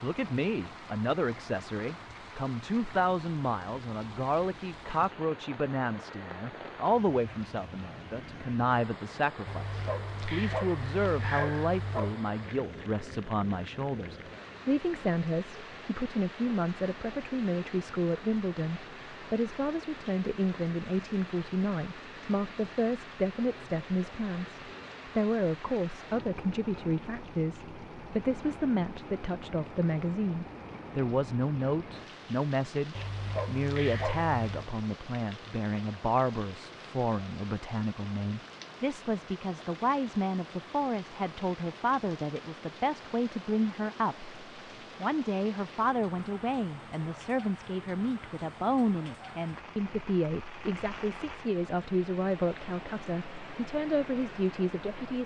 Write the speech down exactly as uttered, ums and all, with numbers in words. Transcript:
Look at me, another accessory. Come two thousand miles on a garlicky, cockroachy banana steamer, all the way from South America to connive at the sacrifice. Pleased to observe how lightly my guilt rests upon my shoulders. Leaving Sandhurst, he put in a few months at a preparatory military school at Wimbledon, but his father's return to England in eighteen forty-nine marked the first definite step in his plans. There were, of course, other contributory factors, but this was the match that touched off the magazine. There was no note, no message, merely a tag upon the plant bearing a barbarous, foreign, or botanical name. This was because the wise man of the forest had told her father that it was the best way to bring her up. One day her father went away, and the servants gave her meat with a bone in it, and in fifty-eight, exactly six years after his arrival at Calcutta, he turned over his duties of Deputy